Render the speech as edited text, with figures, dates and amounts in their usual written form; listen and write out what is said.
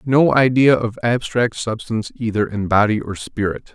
No idea of abstract substance either in body or spirit.